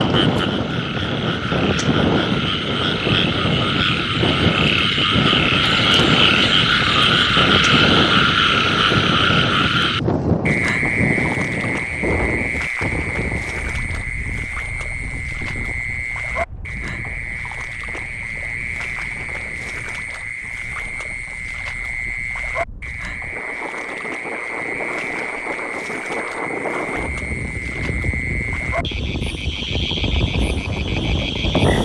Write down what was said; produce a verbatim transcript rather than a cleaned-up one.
(no speech)